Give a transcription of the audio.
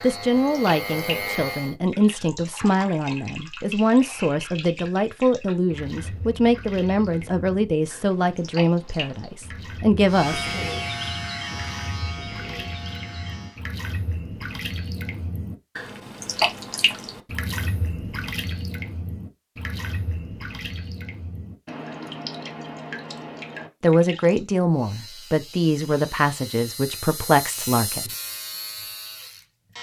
This general liking for children and instinct of smiling on them is one source of the delightful illusions which make the remembrance of early days so like a dream of paradise, and give us There was a great deal more, but these were the passages which perplexed Larkin.